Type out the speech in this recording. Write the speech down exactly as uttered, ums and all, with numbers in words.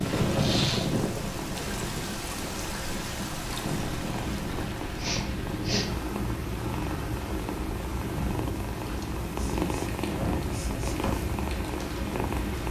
(no speech)